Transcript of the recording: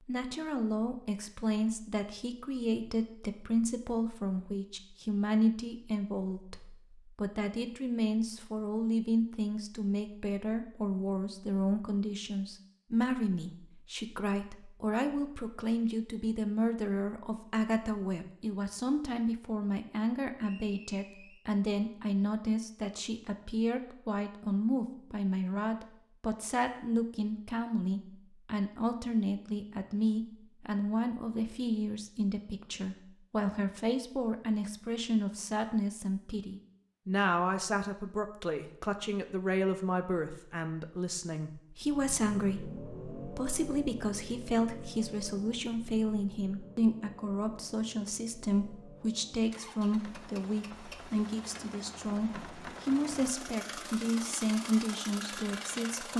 Natural law explains that he created the principle from which humanity evolved, but that it remains for all living things to make better or worse their own conditions. "Marry me," she cried, "or I will proclaim you to be the murderer of Agatha Webb." It was some time before my anger abated, and then I noticed that she appeared quite unmoved by my wrath, but sat looking calmly and alternately at me and one of the figures in the picture, while her face bore an expression of sadness and pity. Now I sat up abruptly, clutching at the rail of my berth and listening. He was angry, possibly because he felt his resolution failing him in a corrupt social system which takes from the weak and gives to the strong. He must expect these same conditions to exist